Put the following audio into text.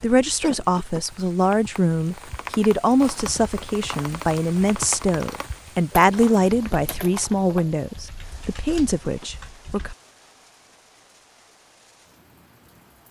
The registrar's office was a large room, heated almost to suffocation by an immense stove, and badly lighted by 3 small windows, the panes of which were